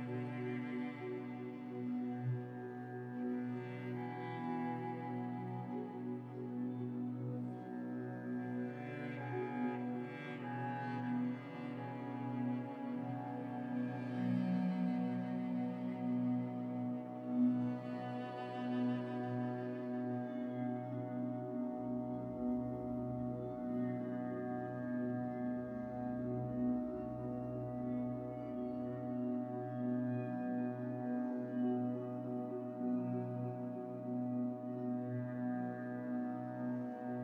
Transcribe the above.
(no speech)